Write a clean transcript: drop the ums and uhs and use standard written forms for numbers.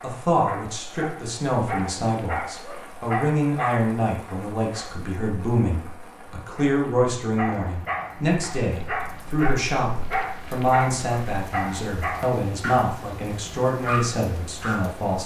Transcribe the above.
A thaw which stripped the snow from the sidewalks. A ringing iron night when the lakes could be heard booming. A clear, roistering morning. Next day, through her shopping, her mind sat back and reserved, held in his mouth like an extraordinary set of external false